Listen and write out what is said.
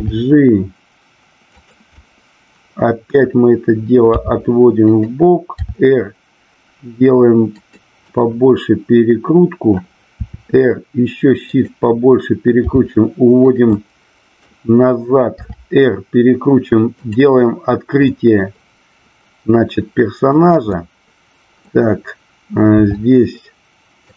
G. Опять мы это дело отводим в бок. R. Делаем побольше перекрутку. R. Еще Shift побольше перекручиваем. Уводим назад. R. Перекручиваем. Делаем открытие, значит, персонажа. Так, здесь